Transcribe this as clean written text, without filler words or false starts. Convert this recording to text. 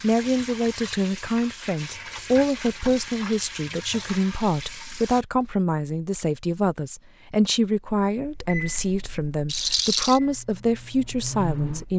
Marion related to her kind friends all of her personal history that she could impart without compromising the safety of others, and she required and received from them the promise of their future silence in